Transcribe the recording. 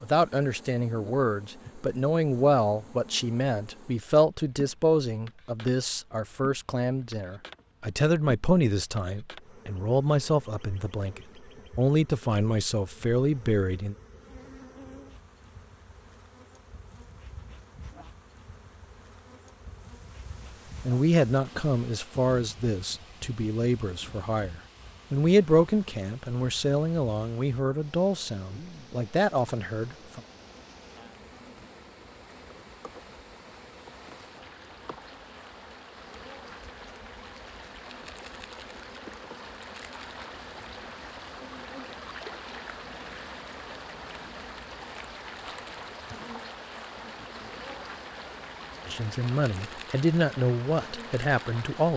Without understanding her words, but knowing well what she meant, we fell to disposing of this our first clam dinner. I tethered my pony this time and rolled myself up in the blanket, only to find myself fairly buried in and we had not come as far as this to be laborers for hire. When we had broken camp and were sailing along, we heard a dull sound, like that often heard from and money, and did not know what had happened to all